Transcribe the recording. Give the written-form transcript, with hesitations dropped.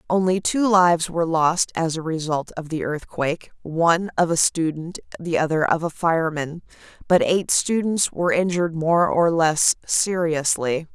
Only 2 lives were lost as a result of the earthquake, one of a student, the other of a fireman, but 8 students were injured more or less seriously.